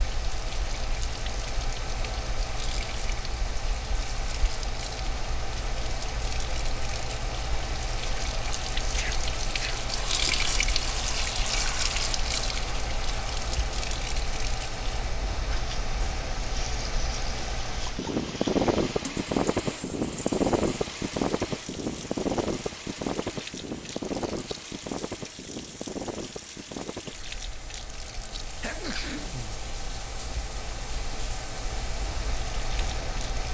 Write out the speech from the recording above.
(no speech)